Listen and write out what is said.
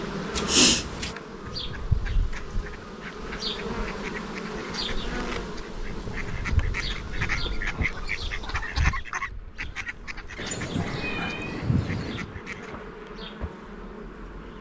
(no speech)